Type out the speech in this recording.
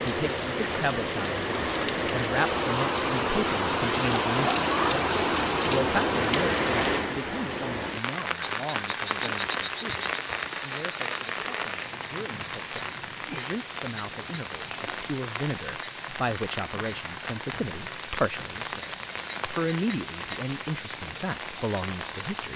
He takes the 6 tablets out of the box, and wraps them up in paper containing the incense. The olfactory nerves had become somewhat numbed long before the grain was completed, and therefore it was recommended during the cooking to rinse the mouth at intervals with pure vinegar, by which operation sensitivity is partially restored. Refer immediately to any interesting fact belonging to the history